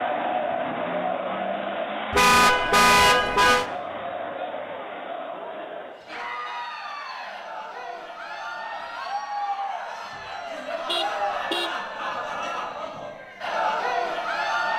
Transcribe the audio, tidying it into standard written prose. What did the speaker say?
(no speech)